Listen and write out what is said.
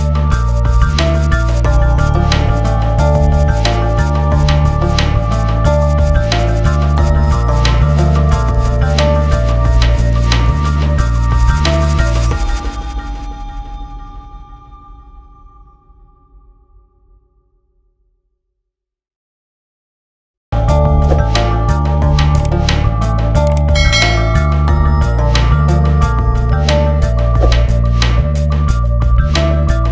(no speech)